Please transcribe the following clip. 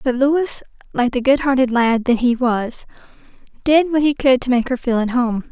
But Louis, like the good-hearted lad that he was, did what he could to make her feel at home.